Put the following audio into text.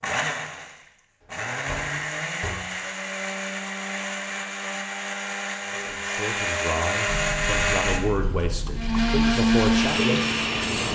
Short and dry, but not a word wasted. Before ejaculation.